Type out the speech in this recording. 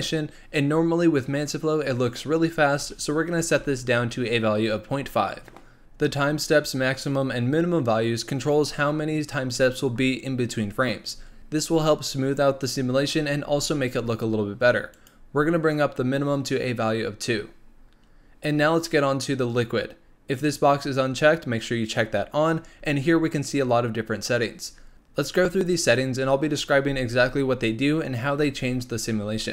and normally with MansaFlow it looks really fast, so we're going to set this down to a value of 0.5. The time steps maximum and minimum values controls how many time steps will be in between frames. This will help smooth out the simulation and also make it look a little bit better. We're going to bring up the minimum to a value of 2. And now let's get on to the liquid. If this box is unchecked, make sure you check that on, and here we can see a lot of different settings. Let's go through these settings and I'll be describing exactly what they do and how they change the simulation.